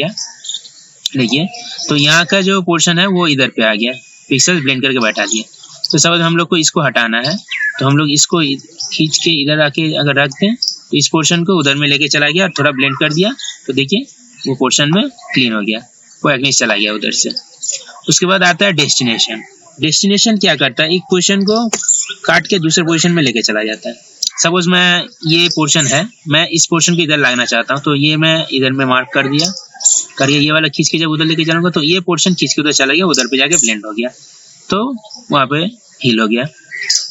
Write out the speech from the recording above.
देखिए तो यहाँ का जो पोर्शन है वो इधर पे आ गया, पिक्सल ब्लेंड करके बैठा दिया। तो सब हम लोग को इसको हटाना है, तो हम लोग इसको खींच के इधर आके अगर रख दें तो इस पोर्शन को उधर में लेके चला गया और थोड़ा ब्लेंड कर दिया, तो देखिए वो पोर्शन में क्लीन हो गया, वो एग्नेस चला गया उधर से। उसके बाद आता है डेस्टिनेशन। डेस्टिनेशन क्या करता है, एक पोर्शन को काट के दूसरे पोर्शन में लेके चला जाता है। सपोज मैं ये पोर्शन है, मैं इस पोर्शन को इधर लाना चाहता हूँ, तो ये मैं इधर में मार्क कर दिया, करके ये वाला खींच के जब उधर लेके जाऊंगा तो ये पोर्शन खींच के उधर चला गया, उधर पे जाके ब्लेंड हो गया, तो वहाँ पे हील हो गया।